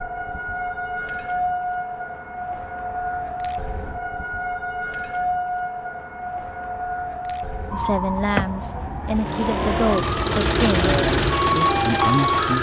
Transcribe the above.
The seven lambs, and a kid of the goats that sings. It's an unseen